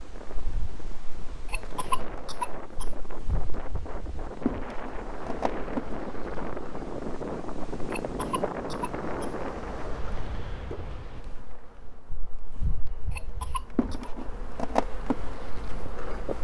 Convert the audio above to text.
(no speech)